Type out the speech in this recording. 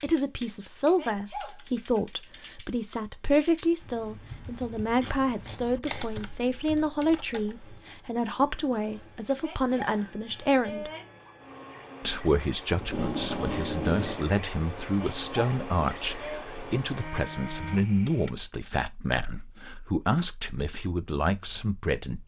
"It is a piece of silver," he thought, but he sat perfectly still until the magpie had stowed the coin safely in the hollow tree, and had hopped away as if upon an unfinished errand. What were his judgments when his nurse led him through a stone arch into the presence of an enormously fat man, who asked him if he would like some bread and